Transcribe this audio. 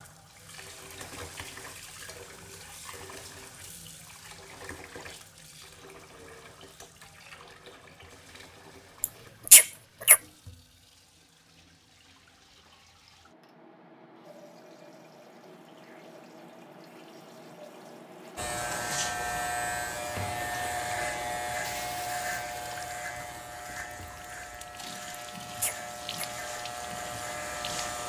(no speech)